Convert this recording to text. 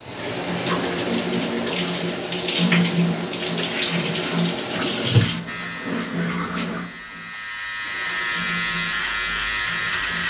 (no speech)